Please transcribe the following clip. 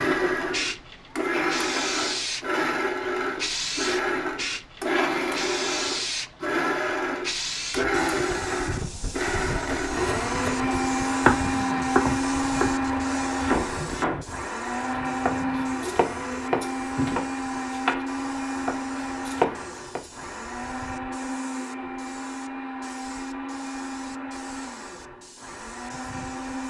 (no speech)